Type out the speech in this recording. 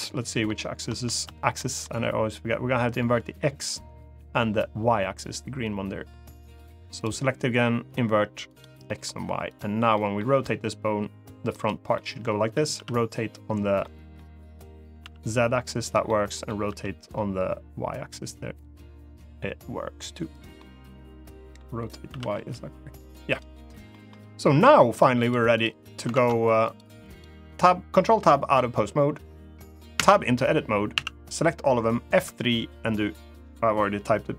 let's see which axis is axis, and I always forget. We're gonna have to invert the X and the Y axis, the green one there. So select again, invert X and Y. And now when we rotate this bone, the front part should go like this. Rotate on the Z axis, that works, and rotate on the Y axis there. It works too. Rotate Y, is that correct? Yeah. So now finally we're ready to go Control Tab out of post mode, tab into edit mode, select all of them, F3, and do, I've already typed it,